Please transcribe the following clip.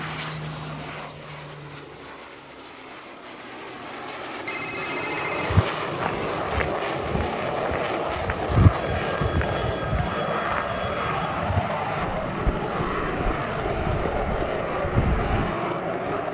(no speech)